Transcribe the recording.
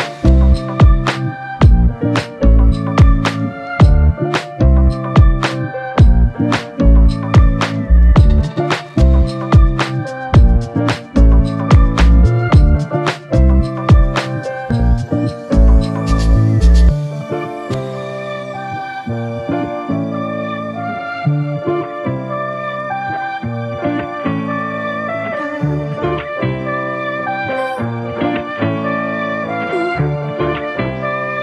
(no speech)